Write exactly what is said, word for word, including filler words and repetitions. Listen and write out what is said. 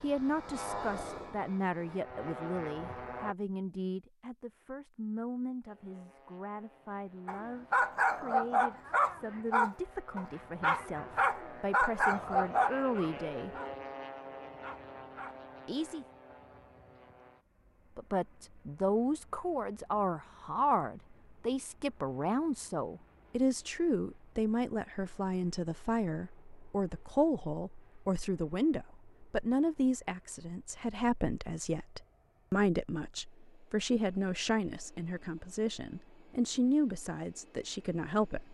He had not discussed that matter yet with Lily, having indeed, at the first moment of his gratified love, created some little difficulty for himself by pressing for an early day. Easy. But, but those chords are hard. They skip around so. It is true, they might let her fly into the fire, or the coal hole, or through the window, but none of these accidents had happened as yet. Mind it much, for she had no shyness in her composition, and she knew besides that she could not help it.